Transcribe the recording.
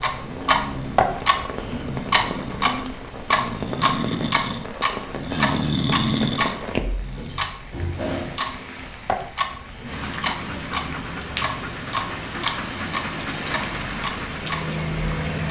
(no speech)